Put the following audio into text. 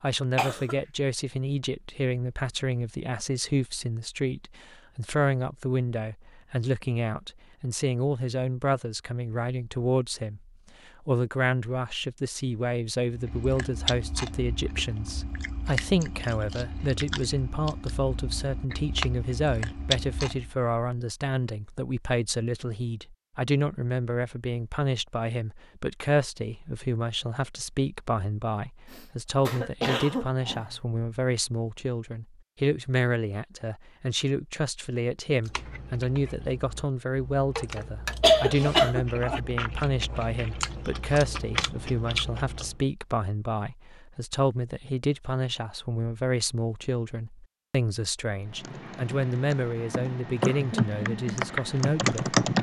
I shall never forget Joseph in Egypt hearing the pattering of the ass's hoofs in the street, and throwing up the window and looking out and seeing all his own brothers coming riding towards him, or the grand rush of the sea waves over the bewildered hosts of the Egyptians. I think, however, that it was in part the fault of certain teaching of his own, better fitted for our understanding, that we paid so little heed. I do not remember ever being punished by him, but Kirsty, of whom I shall have to speak by and by, has told me that he did punish us when we were very small children. He looked merrily at her, and she looked trustfully at him, and I knew that they got on very well together. I do not remember ever being punished by him, but Kirsty, of whom I shall have to speak by and by, has told me that he did punish us when we were very small children. Things are strange, and when the memory is only beginning to know that it has got a notebook.